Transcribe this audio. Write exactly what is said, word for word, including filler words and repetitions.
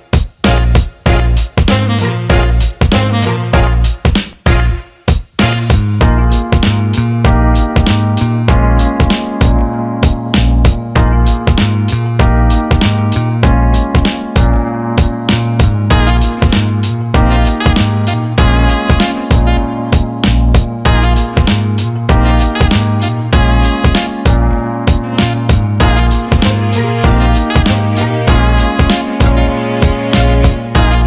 (no speech)